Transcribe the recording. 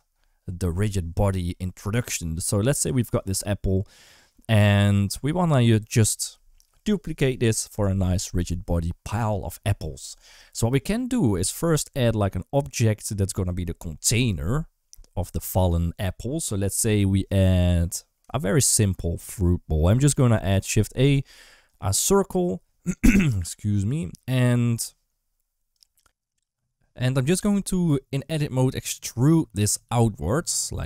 the rigid body introduction. So let's say we've got this apple and we want to just duplicate this for a nice rigid body pile of apples. So what we can do is first add like an object that's going to be the container of the fallen apple. So let's say we add a very simple fruit bowl. I'm just going to add Shift A, a circle, excuse me, and I'm just going to, in edit mode, extrude this outwards,